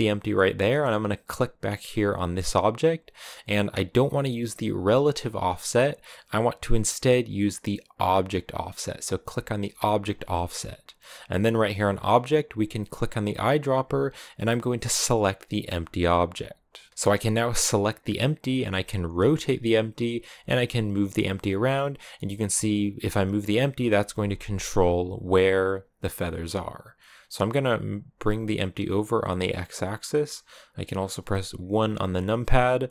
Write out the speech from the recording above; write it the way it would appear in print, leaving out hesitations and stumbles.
be empty right there, and I'm going to click back here on this object, and I don't want to use the relative offset. I want to instead use the object offset. So click on the object offset, and then right here on object we can click on the eyedropper, and I'm going to select the empty object. So I can now select the empty, and I can rotate the empty, and I can move the empty around, and you can see if I move the empty, that's going to control where the feathers are. So I'm going to bring the empty over on the x-axis. I can also press 1 on the numpad,